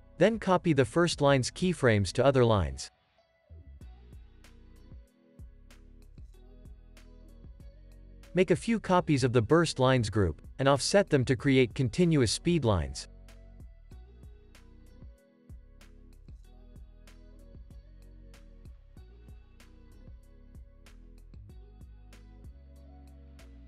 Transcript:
Then copy the first line's keyframes to other lines. Make a few copies of the burst lines group, and offset them to create continuous speed lines.